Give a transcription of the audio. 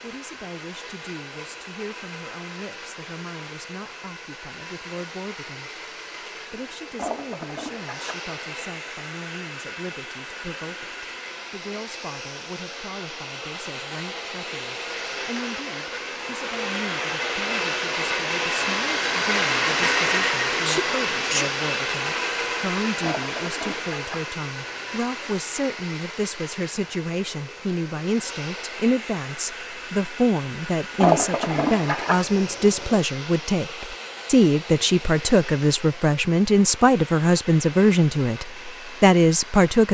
What Isabel wished to do was to hear from her own lips that her mind was not occupied with Lord Warburton. But if she desired the assurance, she felt herself by no means at liberty to provoke it. The girl's father would have qualified this as rank treachery, and indeed Isabel knew that if Pansy should display the smallest germ of a disposition to encourage Lord Warburton, her own duty was to hold her tongue. Ralph was certain that this was her situation. He knew by instinct, in advance, the form that in such an event Osmond's displeasure would take. See that she partook of this refreshment in spite of her husband's aversion to it. That is, partook